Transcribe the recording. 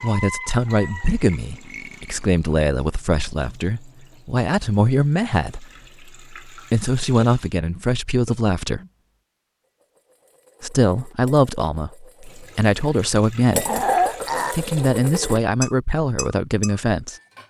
"Why, that's downright bigamy!" exclaimed Layla with fresh laughter. "Why, Atamor, you're mad!" And so she went off again in fresh peals of laughter. Still, I loved Alma, and I told her so again, thinking that in this way I might repel her without giving offense.